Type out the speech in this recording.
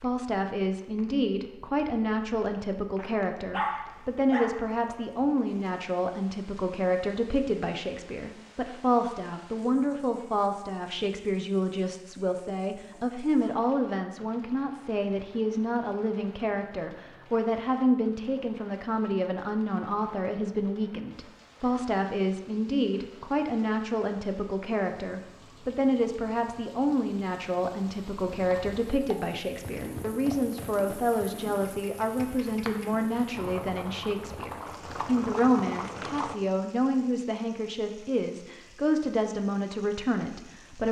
Falstaff is, indeed, quite a natural and typical character, but then it is perhaps the only natural and typical character depicted by Shakespeare. But Falstaff, the wonderful Falstaff, Shakespeare's eulogists will say, of him at all events one cannot say that he is not a living character, or that having been taken from the comedy of an unknown author it has been weakened. Falstaff is, indeed, quite a natural and typical character, but then it is perhaps the only natural and typical character depicted by Shakespeare. The reasons for Othello's jealousy are represented more naturally than in Shakespeare. In the romance, Cassio, knowing whose the handkerchief is, goes to Desdemona to return it,